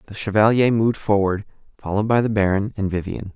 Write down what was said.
The Chevalier moved forward, followed by the Baron and Vivian.